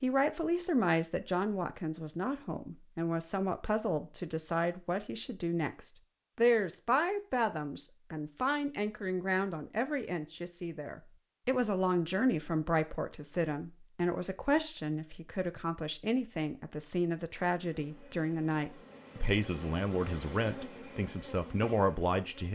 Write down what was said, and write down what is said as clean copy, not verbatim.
He rightfully surmised that John Watkins was not home, and was somewhat puzzled to decide what he should do next. "There's 5 fathoms, and fine anchoring ground on every inch you see there." It was a long journey from Bryport to Sidham, and it was a question if he could accomplish anything at the scene of the tragedy during the night. Pays his landlord his rent, thinks himself no more obliged to him